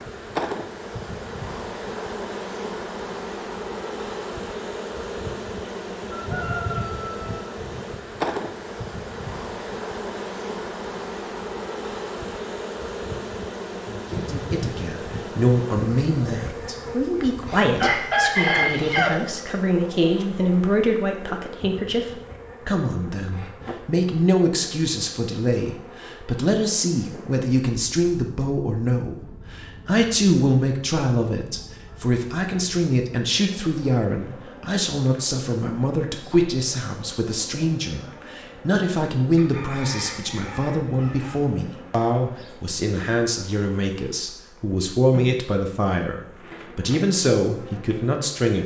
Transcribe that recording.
It again. No, I mean that. Will you be quiet? Screamed the lady of the house, covering the cage with an embroidered white pocket handkerchief. Come on, then. Make no excuses for delay, but let us see whether you can string the bow or no. I too will make trial of it, for if I can string it and shoot through the iron, I shall not suffer my mother to quit this house with a stranger, not if I can win the prizes which my father won before me. The bow was in the hands of Eurymachus, who was warming it by the fire, but even so he could not string it.